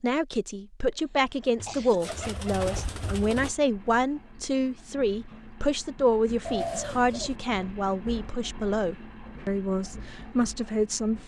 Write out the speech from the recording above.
Now, Kitty, put your back against the wall, said Lois, and when I say 1, 2, 3, push the door with your feet as hard as you can while we push below. Mary must have had some